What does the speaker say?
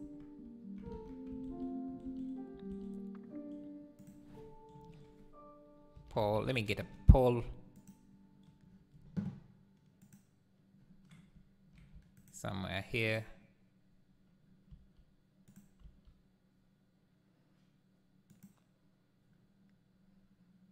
Pole. Let me get a pole. Somewhere here.